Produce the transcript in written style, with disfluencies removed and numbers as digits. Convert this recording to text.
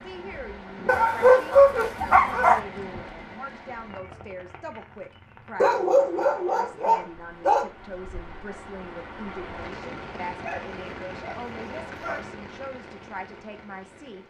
See here, you march down those stairs, double quick. Standing on his tiptoes and bristling with indignation, fast in English, only this person chose to try to take my seat